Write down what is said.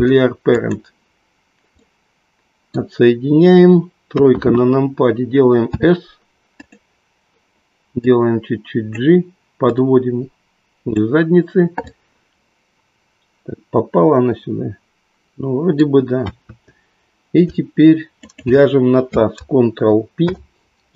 clear parent. Отсоединяем. Тройка на нампаде. Делаем S. Делаем чуть-чуть G. Подводим к заднице. Так, попала она сюда. Ну, вроде бы да. И теперь вяжем на таз. Ctrl-P.